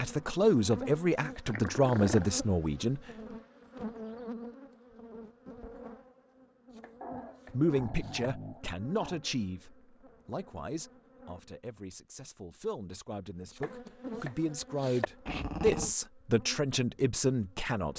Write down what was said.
at the close of every act of the dramas of this Norwegian moving picture cannot achieve. Likewise, after every successful film described in this book could be inscribed, "This the trenchant Ibsen cannot